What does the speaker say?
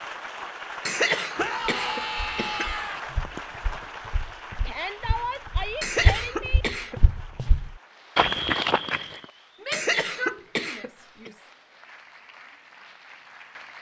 $10? Are you kidding me? Mr. Yes, you...